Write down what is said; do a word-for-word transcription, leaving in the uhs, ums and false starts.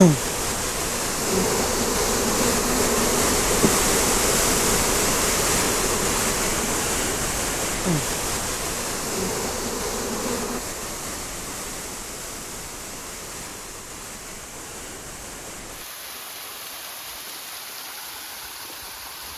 (no speech)